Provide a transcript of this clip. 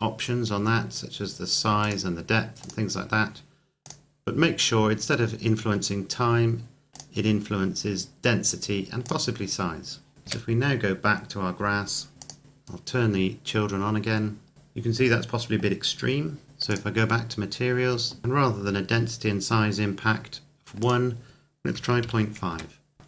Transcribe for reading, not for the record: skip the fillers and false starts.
options on that, such as the size and the depth and things like that. But make sure instead of influencing time, it influences density and possibly size. So if we now go back to our grass, I'll turn the children on again. You can see that's possibly a bit extreme. So if I go back to materials, and rather than a density and size impact of 1, let's try 0.5.